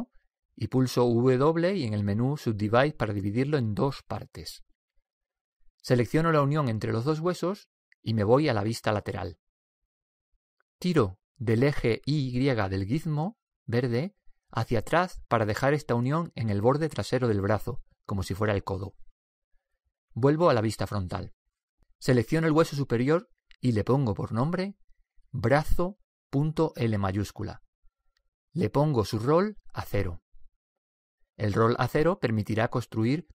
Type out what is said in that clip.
y pulso W y en el menú Subdivide para dividirlo en 2 partes. Selecciono la unión entre los 2 huesos y me voy a la vista lateral. Tiro del eje Y del gizmo verde hacia atrás para dejar esta unión en el borde trasero del brazo, como si fuera el codo. Vuelvo a la vista frontal. Selecciono el hueso superior y le pongo por nombre brazo.L mayúscula. Le pongo su rol a 0. El rol a 0 permitirá construir